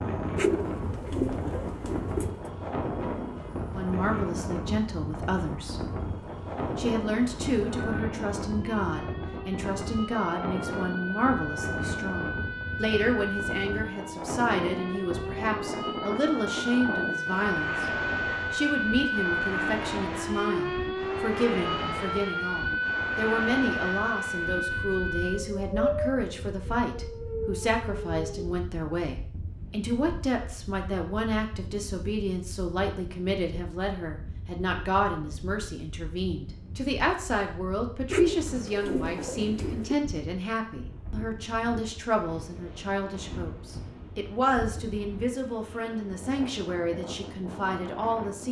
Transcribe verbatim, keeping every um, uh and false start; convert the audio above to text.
One marvelously gentle with others. She had learned, too, to put her trust in God, and trust in God makes one marvelously strong. Later, when his anger had subsided and he was perhaps a little ashamed of his violence, she would meet him with an affectionate smile, forgiving and forgetting all. There were many, alas, in those cruel days who had not courage for the fight, who sacrificed and went their way. Into what depths might that one act of disobedience so lightly committed have led her, had not God in his mercy intervened? To the outside world, Patricius's young wife seemed contented and happy. Her childish troubles and her childish hopes. It was to the invisible friend in the sanctuary that she confided all the secrets